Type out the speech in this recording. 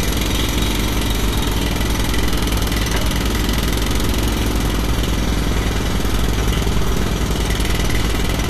(no speech)